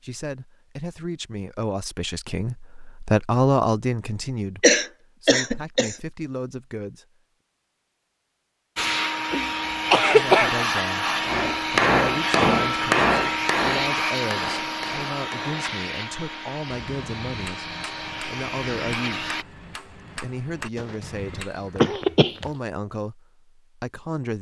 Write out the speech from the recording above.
She said, "It hath reached me, O auspicious king, that Ala al-Din continued. So he packed me 50 loads of goods. When I reached the Rhine's coast, the wild Arabs came out against me and took all my goods and monies, and the elder Arif." And he heard the younger say to the elder, "O my uncle, I conjure